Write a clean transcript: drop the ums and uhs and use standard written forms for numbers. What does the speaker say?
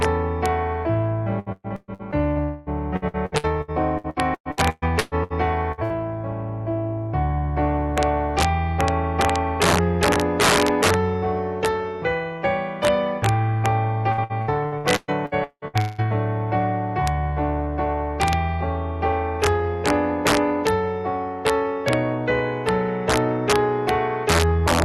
(no speech)